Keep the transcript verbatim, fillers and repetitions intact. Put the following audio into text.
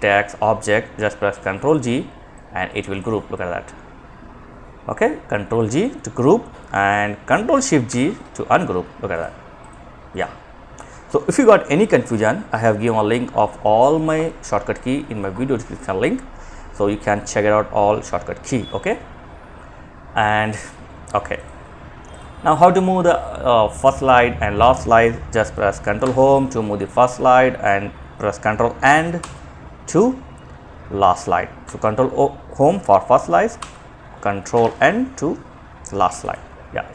text, object, just press Control G and it will group. Look at that. Okay, Control G to group and Control Shift G to ungroup. Look at that. Yeah. So if you got any confusion, I have given a link of all my shortcut key in my video description link, so you can check it out all shortcut key. Okay, and okay, now how to move the uh, first slide and last slide? Just press Control Home to move the first slide and press Control and to last slide. So Control Home for first slide, Control N to last slide.